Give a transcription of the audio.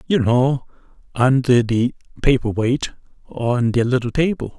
under the paperweight on their little table.